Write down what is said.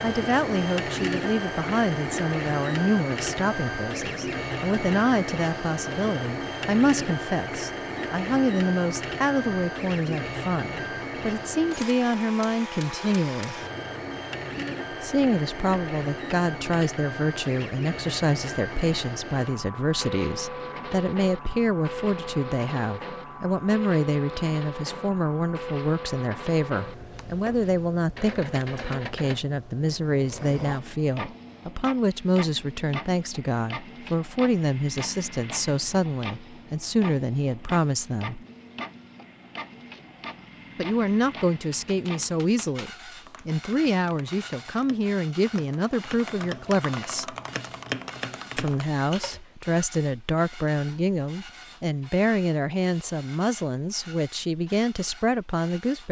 I devoutly hoped she would leave it behind at some of our numerous stopping places, and with an eye to that possibility, I must confess I hung it in the most out of the way corners I could find, but it seemed to be on her mind continually. Seeing it is probable that God tries their virtue and exercises their patience by these adversities, that it may appear what fortitude they have, and what memory they retain of his former wonderful works in their favour, and whether they will not think of them upon occasion of the miseries they now feel. Upon which Moses returned thanks to God for affording them his assistance so suddenly, and sooner than he had promised them. "But you are not going to escape me so easily. In 3 hours you shall come here and give me another proof of your cleverness." From the house, dressed in a dark brown gingham, and bearing in her hand some muslins, which she began to spread upon the gooseberry